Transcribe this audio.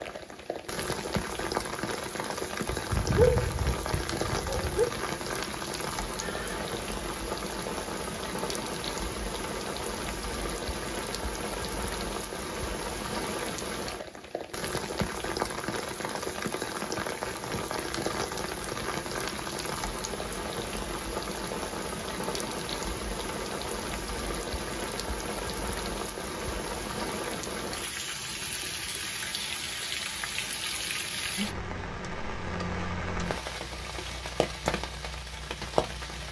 (no speech)